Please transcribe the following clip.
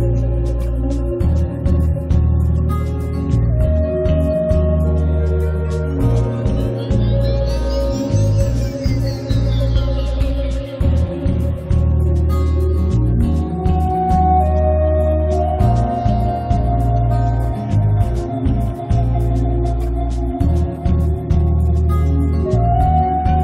(no speech)